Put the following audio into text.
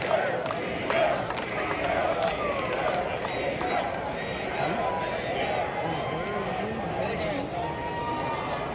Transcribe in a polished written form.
(no speech)